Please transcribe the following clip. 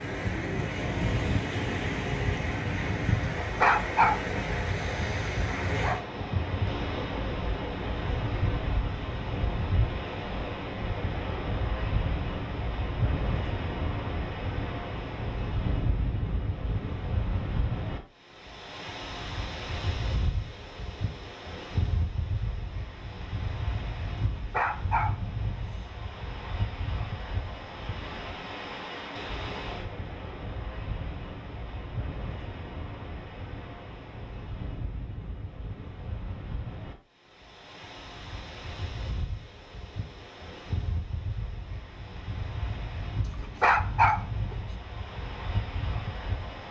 (no speech)